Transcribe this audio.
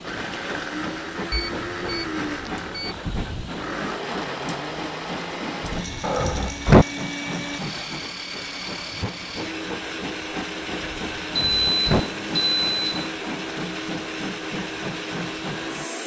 (no speech)